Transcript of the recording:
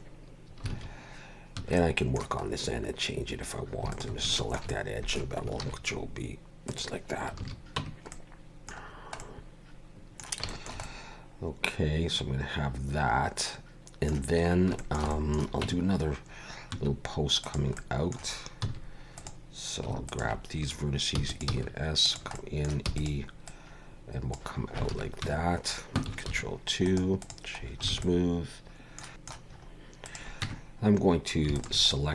And I can work on this end and change it if I want, and just select that edge and bevel, Control B, just like that. Okay, so I'm going to have that, and then I'll do another little post coming out. So I'll grab these vertices E and S, come in E, and we'll come out like that. Control 2, shade smooth. I'm going to select